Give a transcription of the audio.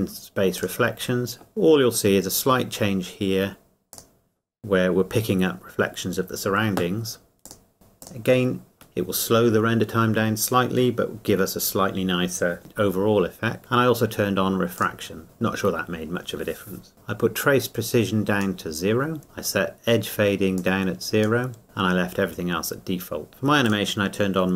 space reflections, all you'll see is a slight change here where we're picking up reflections of the surroundings. Again, it will slow the render time down slightly, but give us a slightly nicer overall effect. And I also turned on refraction. Not sure that made much of a difference. I put trace precision down to 0. I set edge fading down at 0, and I left everything else at default. For my animation, I turned on